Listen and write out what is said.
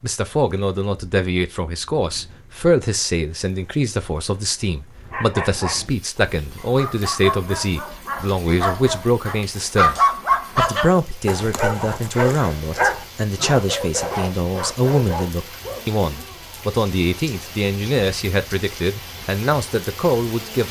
Mr. Fogg, in order not to deviate from his course, furled his sails and increased the force of the steam, but the vessel's speed slackened owing to the state of the sea, the long waves of which broke against the stern. But the brown pigtails were pinned up into a round knot, and the childish face had gained almost a womanly look. He won, but on the 18th, the engineer, as he had predicted, announced that the Coral would give